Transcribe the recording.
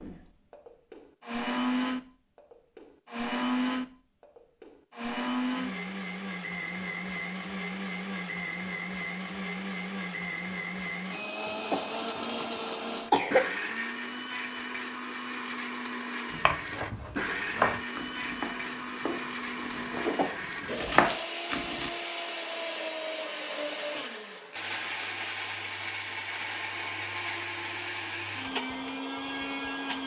(no speech)